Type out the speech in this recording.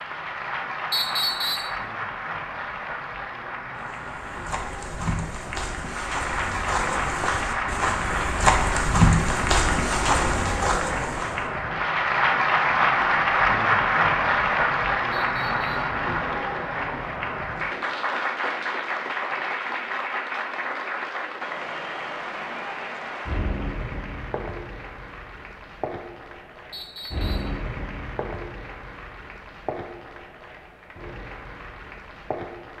(no speech)